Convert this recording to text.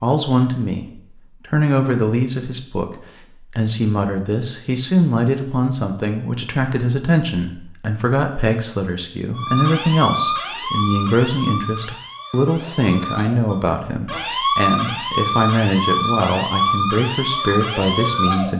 all's one to me." Turning over the leaves of his book as he muttered this, he soon lighted upon something which attracted his attention, and forgot Peg Sliderskew and everything else in the engrossing interest of little think I know about him, and, if I manage it well, I can break her spirit by this means